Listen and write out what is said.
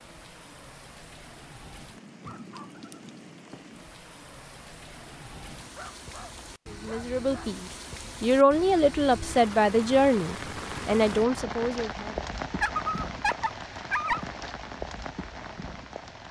Miserable piece. You're only a little upset by the journey, and I don't suppose you've had